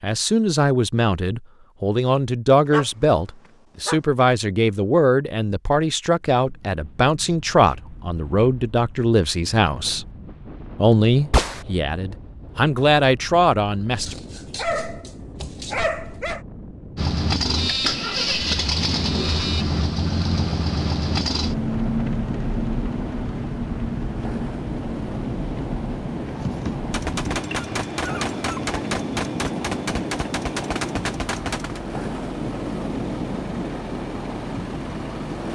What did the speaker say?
As soon as I was mounted, holding on to Dogger's belt, the supervisor gave the word and the party struck out at a bouncing trot on the road to Dr. Livesey's house. Only, he added, I'm glad I trod on Master...